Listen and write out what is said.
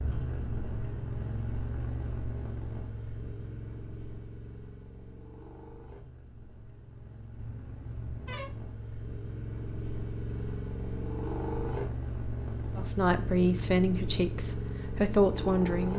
Off night breeze fanning her cheeks, her thoughts wandering